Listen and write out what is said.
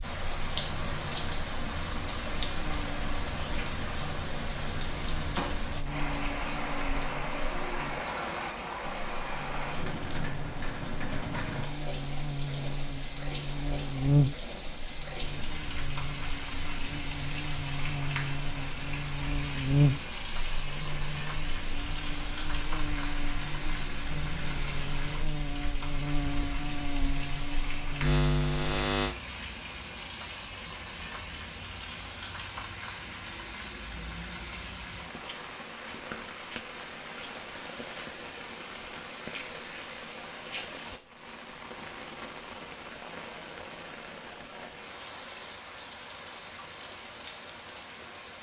(no speech)